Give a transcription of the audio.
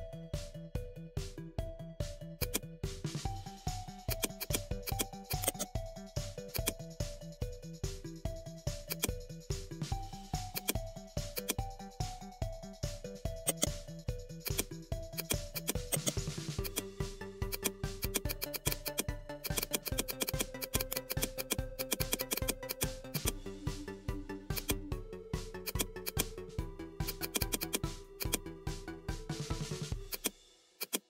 (no speech)